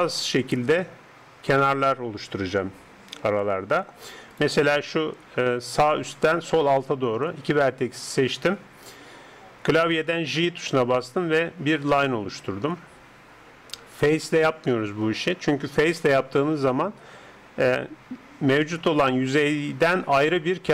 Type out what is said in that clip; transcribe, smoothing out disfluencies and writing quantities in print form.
şekilde kenarlar oluşturacağım aralarda. Mesela şu sağ üstten sol alta doğru 2 vertex seçtim. Klavyeden J tuşuna bastım ve bir line oluşturdum. Face ile yapmıyoruz bu işi. Çünkü face ile yaptığımız zaman mevcut olan yüzeyden ayrı bir